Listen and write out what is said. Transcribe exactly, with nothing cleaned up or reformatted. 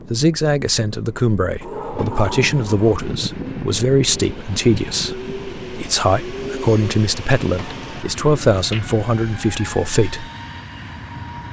The zigzag ascent of the Cumbre, or the partition of the waters, was very steep and tedious. Its height, according to Mister Petteland, is twelve thousand four hundred fifty-four feet.